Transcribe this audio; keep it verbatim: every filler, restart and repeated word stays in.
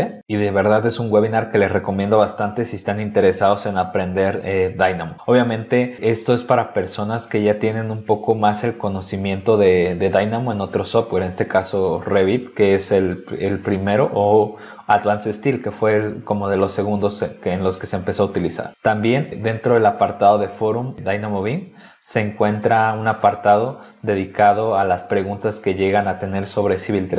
y de verdad es un webinar que les recomiendo bastante si están interesados en aprender eh, Dynamo. Obviamente esto es para personas que ya tienen un poco más el conocimiento de, de Dynamo en otro software, en este caso Revit, que es el, el primero, o Advanced Steel, que fue el, como de los segundos que, en los que se empezó a utilizar. También dentro del apartado de Forum Dynamo B I M se encuentra un apartado dedicado a las preguntas que llegan a tener sobre Civil tres D.